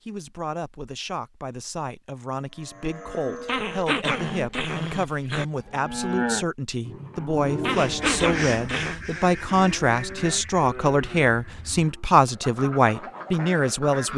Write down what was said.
He was brought up with a shock by the sight of Roniki's big colt held at the hip and covering him with absolute certainty. The boy flushed so red that by contrast his straw-colored hair seemed positively white. Be near as well as we